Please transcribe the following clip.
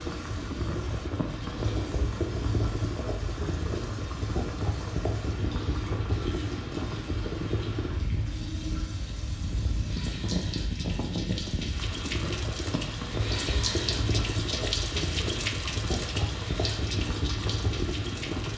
(no speech)